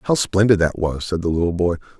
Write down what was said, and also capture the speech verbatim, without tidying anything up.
"How splendid that was," said the little boy.